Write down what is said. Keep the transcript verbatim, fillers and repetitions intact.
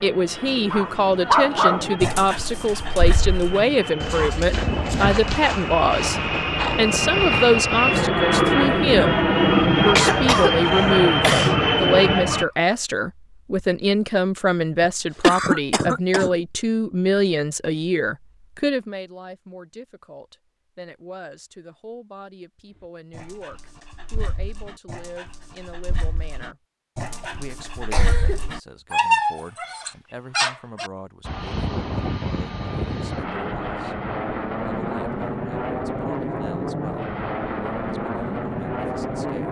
It was he who called attention to the obstacles placed in the way of improvement by the patent laws, and some of those obstacles through him were speedily removed. The late Mister Astor, with an income from invested property of nearly two millions a year, could have made life more difficult than it was to the whole body of people in New York who were able to live in a liberal manner. We exported everything, says Governor Ford, and everything from abroad was paid for by the money and spending laws. And the land owner has put on the canal as well, and has begun on a magnificent scale.